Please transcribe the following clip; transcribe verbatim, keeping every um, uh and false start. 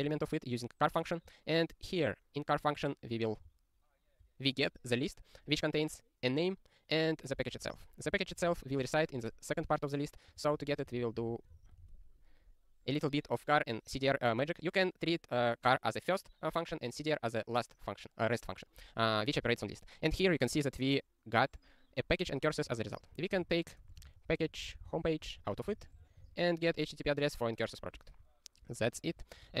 element of it using car function. And here in car function, we will we get the list which contains a name and the package itself. The package itself will reside in the second part of the list. So to get it, we will do a little bit of car and C D R uh, magic. You can treat uh, car as a first uh, function and C D R as a last function, uh, rest function, uh, which operates on list. And here you can see that we got a package and cursors as a result. We can take package homepage out of it and get H T T P address for in cursors project. That's it.